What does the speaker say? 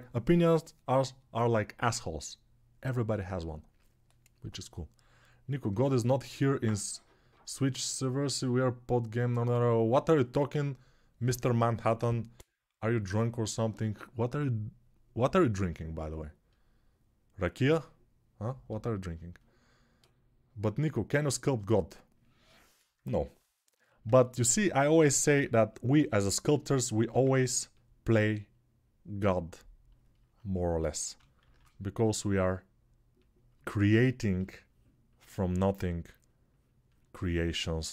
Opinions are like assholes. Everybody has one, which is cool. Nico, God is not here in Switch servers. We are pod game. No. What are you talking, Mr. Manhattan? Are you drunk or something? What are you drinking, by the way? Rakia? Huh? What are you drinking? But Nico, can you sculpt God? No. But you see, I always say that we as a sculptors, we always play God, more or less. Because we are creating from nothing creations